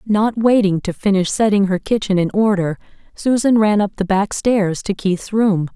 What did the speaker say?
Not waiting to finish setting her kitchen in order, Susan ran up the back stairs to Keith's room.